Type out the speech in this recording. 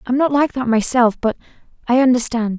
I'm not like that myself, but I understand.